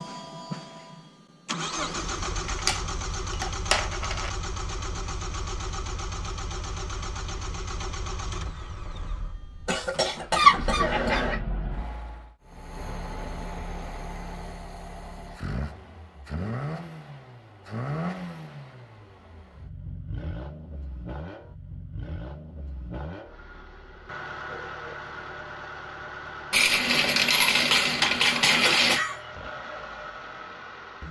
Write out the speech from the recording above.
(no speech)